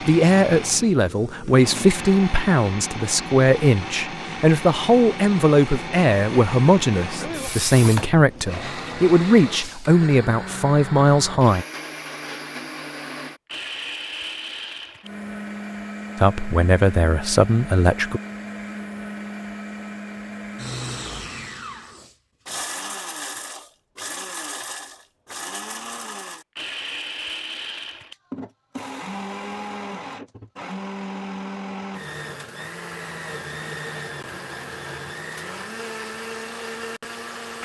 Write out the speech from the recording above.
The air at sea level weighs 15 pounds to the square inch, and if the whole envelope of air were homogeneous, the same in character, it would reach only about 5 miles high. Up whenever there are sudden electrical.